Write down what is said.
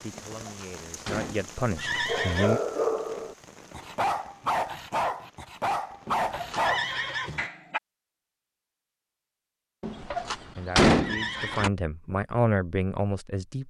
The calumniator is not yet punished. And I engaged to find him, my honor being almost as deep